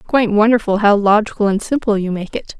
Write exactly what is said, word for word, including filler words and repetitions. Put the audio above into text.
Quite wonderful how logical and simple you make it.